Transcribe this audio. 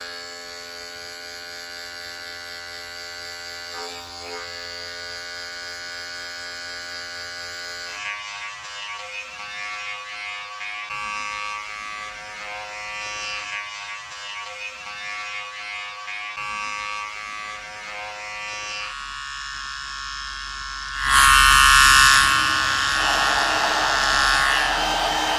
(no speech)